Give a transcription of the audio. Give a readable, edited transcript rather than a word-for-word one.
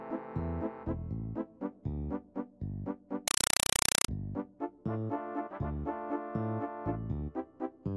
(no speech)